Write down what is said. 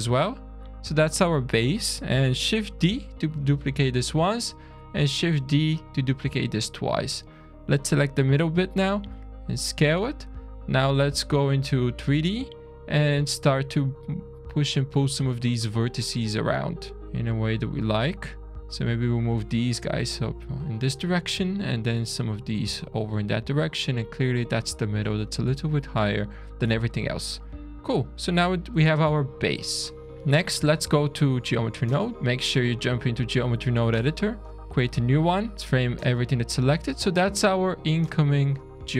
as well. So that's our base, and Shift D to duplicate this once, and Shift D to duplicate this twice. Let's select the middle bit now and scale it. Now let's go into 3D and start to push and pull some of these vertices around in a way that we like. So maybe we'll move these guys up in this direction and then some of these over in that direction, and clearly that's the middle that's a little bit higher than everything else. Cool, so now we have our base. Next, let's go to Geometry Node. Make sure you jump into Geometry Node Editor, create a new one, frame everything that's selected. So that's our incoming